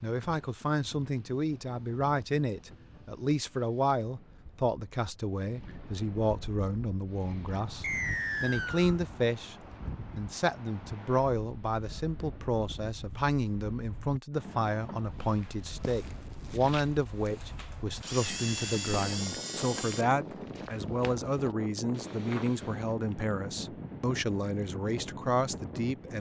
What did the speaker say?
Now if I could find something to eat, I'd be right in it, at least for a while, thought the castaway as he walked around on the warm grass. Then he cleaned the fish and set them to broil by the simple process of hanging them in front of the fire on a pointed stick, one end of which was thrust into the ground. So for that, as well as other reasons, the meetings were held in Paris. Ocean liners raced across the deep and